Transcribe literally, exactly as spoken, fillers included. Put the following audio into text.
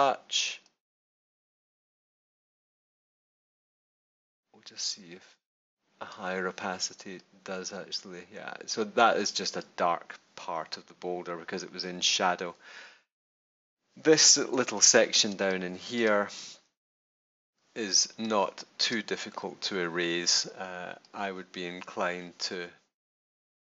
much. We'll just see if a higher opacity does actually, yeah. So that is just a dark part of the boulder because it was in shadow. This little section down in here is not too difficult to erase. Uh, I would be inclined to